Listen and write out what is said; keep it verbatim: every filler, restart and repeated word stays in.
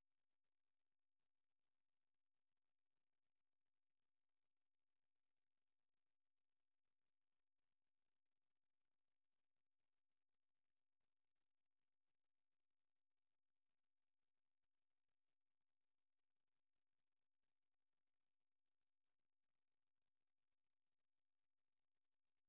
(no speech)